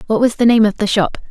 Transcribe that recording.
What was the name of the shop?